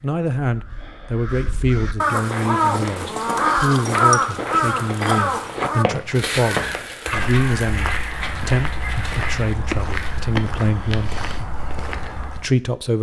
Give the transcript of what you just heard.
On either hand, there were great fields of glowing reeds and willows, pools of water shaking in the wind, and treacherous bogs, as green as emerald, to tempt and betray the traveller, hitting the plain beyond. The treetops over